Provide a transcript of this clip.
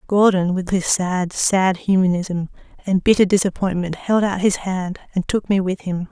Gordon, with his sad, sad humanism and bitter disappointment, held out his hand and took me with him.